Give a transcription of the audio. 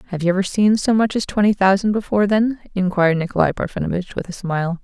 "Have you ever seen so much as 20,000 before then?" inquired Nikolai Parfenovitch with a smile.